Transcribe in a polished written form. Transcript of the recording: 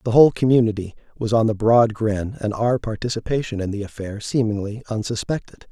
The whole community was on the broad grin, and our participation in the affair seemingly unsuspected.